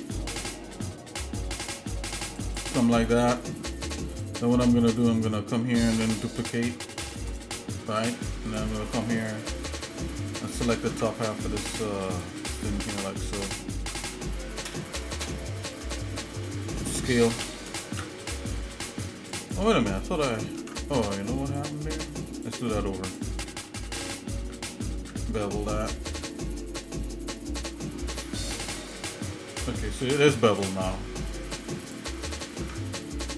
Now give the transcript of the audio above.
Something like that. Then what I'm gonna do, I'm gonna come here and then duplicate, right? And then I'm gonna come here and select the top half of this thing here, like so. Scale. Oh wait a minute, I thought oh, you know what happened there? Let's do that over. Bevel that. Okay, so it is beveled now.